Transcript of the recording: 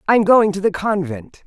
I'm going to the convent.